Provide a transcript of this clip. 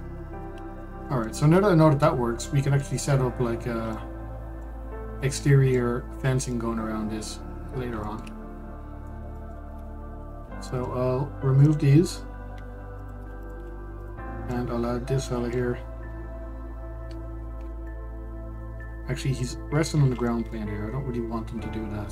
Alright, so now that I know that that works, we can actually set up like exterior fencing going around this later on. So I'll remove these and I'll add this fella here. Actually, he's resting on the ground plane here. I don't really want him to do that.